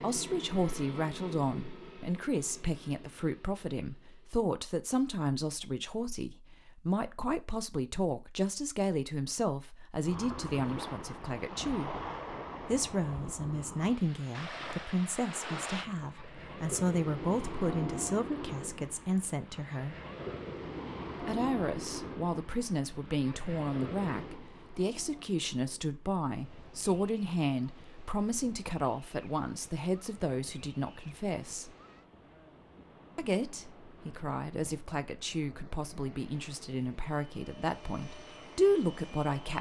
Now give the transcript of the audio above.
Ostrich Horsey rattled on, and Chris, pecking at the fruit proffered him, thought that sometimes Ostrich Horsey might quite possibly talk just as gaily to himself as he did to the unresponsive Claggett Chew. This rose and Miss Nightingale the princess was to have, and so they were both put into silver caskets and sent to her. At Arras, while the prisoners were being torn on the rack, the executioner stood by, sword in hand, promising to cut off at once the heads of those who did not confess. "Claggett," he cried, as if Claggett Chew could possibly be interested in a parakeet at that point, "do look at what I